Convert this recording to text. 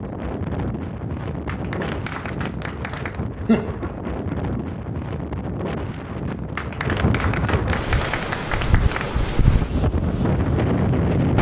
(no speech)